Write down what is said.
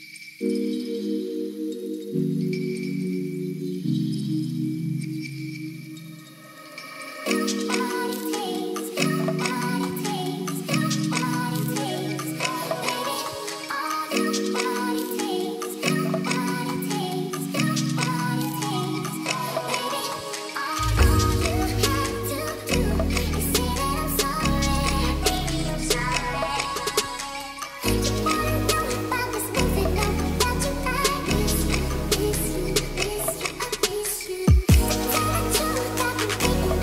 (no speech)